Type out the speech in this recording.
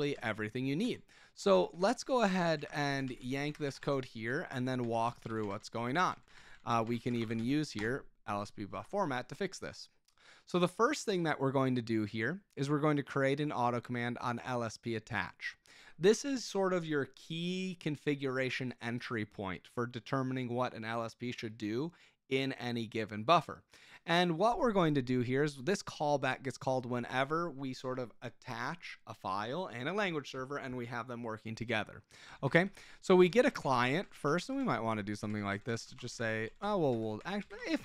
everything you need. So let's go ahead and yank this code here and then walk through what's going on. We can even use here LSB format to fix this. So the first thing that we're going to do here is we're going to create an auto command on LSP attach. This is sort of your key configuration entry point for determining what an LSP should do in any given buffer. And what we're going to do here is this callback gets called whenever we sort of attach a file and a language server and we have them working together. Okay, so we get a client first, and we might want to do something like this to just say, oh, well, we'll actually, if